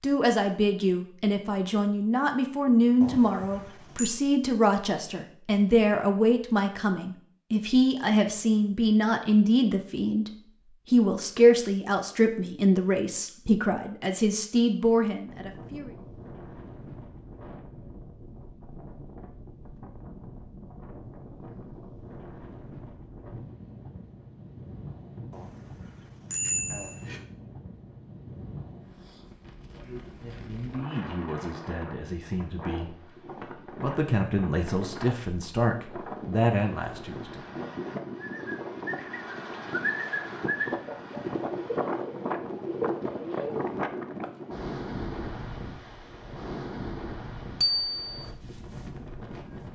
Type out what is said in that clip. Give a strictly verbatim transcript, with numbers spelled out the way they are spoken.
Do as I bid you, and if I join you not before noon to morrow, proceed to Rochester, and there await my coming. If he I have seen be not indeed the fiend, he will scarcely outstrip me in the race," he cried, as his steed bore him at a furious Indeed, he was as dead as he seemed to be. But the captain lay so stiff and stark that at last he was dead.